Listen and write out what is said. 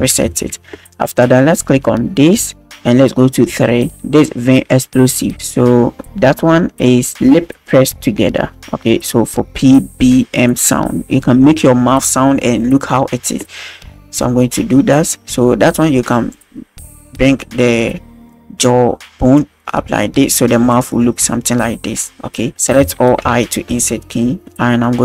reset it. After that, let's click on this and let's go to 3. This Vim explosive, so that one is lip pressed together. Okay, so for PBM sound, you can make your mouth sound and look how it is. So I'm going to do that. So that one, you can bring the jawbone up like this, so the mouth will look something like this. Okay, select all I to insert key, and I'm going